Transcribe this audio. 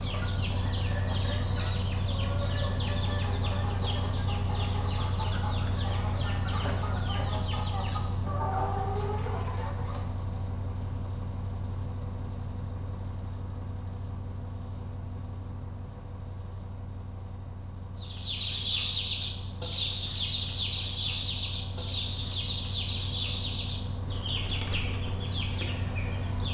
(no speech)